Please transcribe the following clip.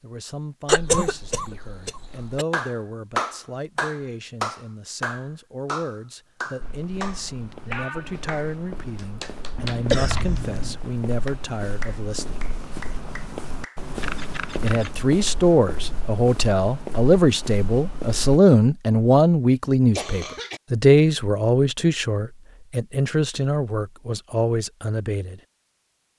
There were some fine voices to be heard, and though there were but slight variations in the sounds or words, the Indians seemed never to tire in repeating, and I must confess we never tired of listening. It had 3 stores, a hotel, a livery stable, a saloon, and 1 weekly newspaper. The days were always too short, and interest in our work was always unabated.